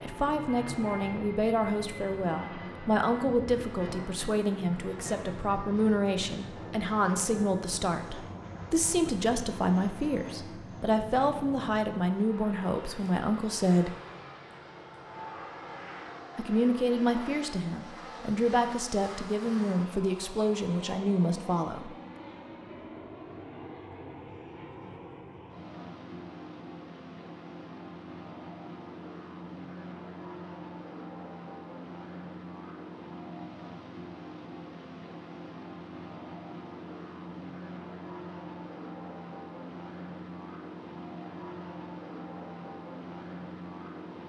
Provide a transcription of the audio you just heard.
At 5 next morning, we bade our host farewell, my uncle with difficulty persuading him to accept a proper remuneration, and Hans signaled the start. This seemed to justify my fears, but I fell from the height of my newborn hopes when my uncle said, I communicated my fears to him, and drew back a step to give him room for the explosion which I knew must follow.